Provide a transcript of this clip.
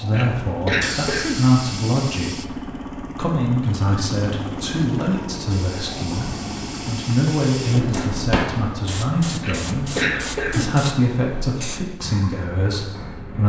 Therefore, that's not logic. Coming, as I said, too late to the rescue, and no way able to set matters right again, has had the effect of fixing errors